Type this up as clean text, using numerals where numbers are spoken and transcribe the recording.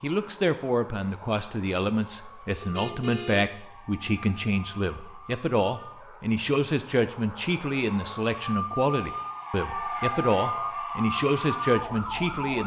He looks therefore upon the cost of the elements as an ultimate fact which he can change little, if at all, and he shows his judgment chiefly in the selection of quality,